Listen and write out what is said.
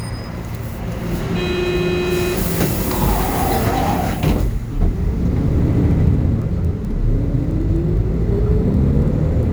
(no speech)